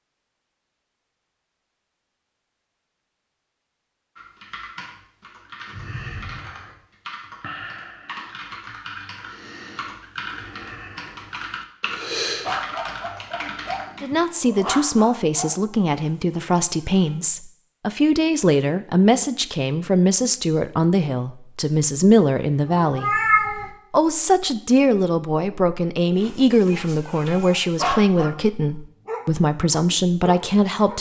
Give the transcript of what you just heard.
He did not see the two small faces looking at him through the frosty panes. A few days later, a message came from Mrs. Stewart on the hill to Mrs. Miller in the valley. "Oh, such a dear little boy," broke in Amy eagerly from the corner where she was playing with her kitten. "With my presumption, but I can't help